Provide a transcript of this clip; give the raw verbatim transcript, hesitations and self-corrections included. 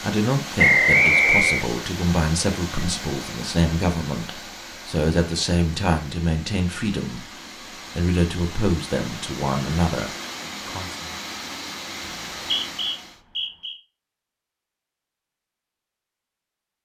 I do not think that it is possible to combine several principles in the same government, so as at the same time to maintain freedom, and really to oppose them to one another.